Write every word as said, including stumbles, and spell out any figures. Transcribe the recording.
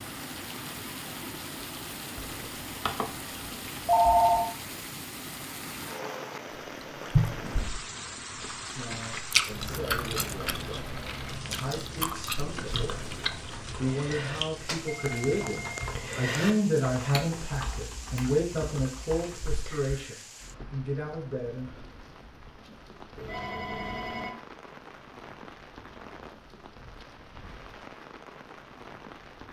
Created how people could live in, a dream that I haven't practiced, and wake up in a cold perspiration and get out of bed and